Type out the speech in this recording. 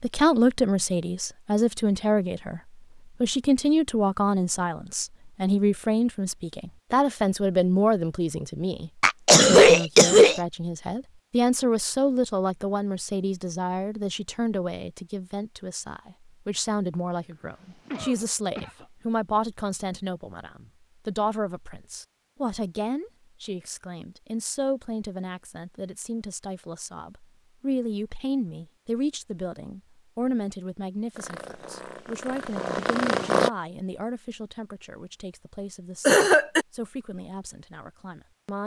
The Count looked at Mercedes, as if to interrogate her, but she continued to walk on in silence, and he refrained from speaking. "That offense would have been more than pleasing to me," said Pinocchio, scratching his head. The answer was so little like the one Mercedes desired that she turned away to give vent to a sigh, which sounded more like a groan. "She is a slave, whom I bought at Constantinople, madame, the daughter of a prince." "What, again?" she exclaimed, in so plaintive an accent that it seemed to stifle a sob. "Really, you pain me." They reached the building, ornamented with magnificent fruits, which ripen at the beginning of July in the artificial temperature which takes the place of the sun, so frequently absent in our climate.